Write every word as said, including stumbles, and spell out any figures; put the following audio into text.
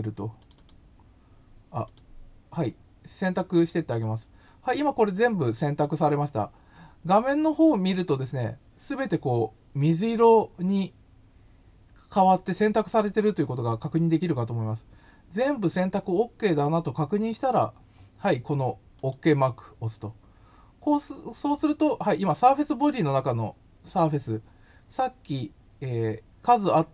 ると。あ、はい。選択してってあげます。はい、今これ全部選択されました。画面の方を見るとですね、すべてこう、水色に変わって選択されてるということが確認できるかと思います。全部選択 OK だなと確認したら、はい、この OK マークを押すと。こうす、そうすると、はい、今、サーフェスボディの中のサーフェス、さっき、えー、数あっ